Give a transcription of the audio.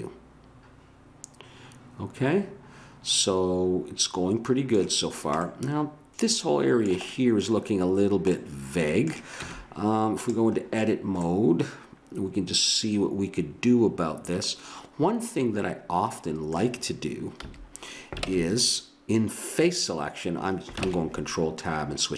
Okay, so it's going pretty good so far. Now this whole area here is looking a little bit vague. If we go into edit mode, we can just see what we could do about this. One thing that I often like to do is in face selection, I'm going Control Tab and switch